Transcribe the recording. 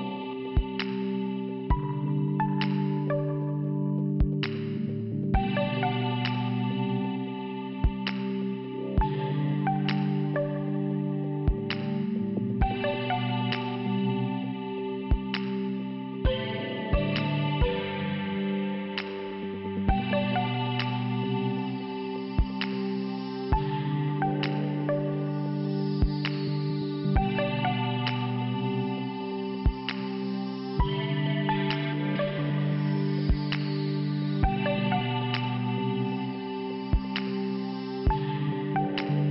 (no speech)